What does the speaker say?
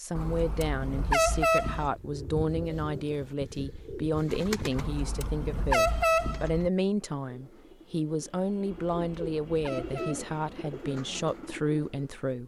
Somewhere down in his secret heart was dawning an idea of Letty beyond anything he used to think of her. But in the meantime, he was only blindly aware that his heart had been shot through and through.